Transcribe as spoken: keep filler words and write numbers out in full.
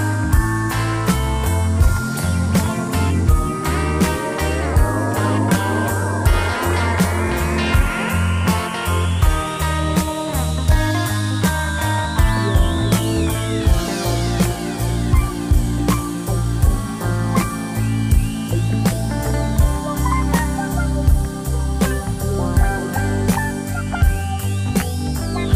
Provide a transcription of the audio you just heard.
(no speech)